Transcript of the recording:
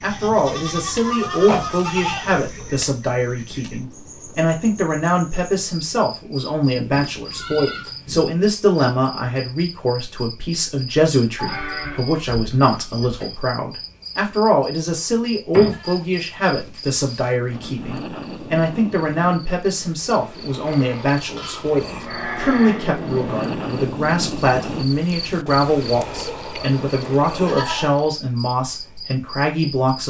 After all, it is a silly, old fogyish habit, this of diary-keeping, and I think the renowned Pepys himself was only a bachelor spoiled. So in this dilemma I had recourse to a piece of Jesuitry, of which I was not a little proud. After all, it is a silly, old fogyish habit, this of diary-keeping, and I think the renowned Pepys himself was only a bachelor spoiled. Primly kept rule garden, with a grass plat and miniature gravel walks, and with a grotto of shells and moss and craggy blocks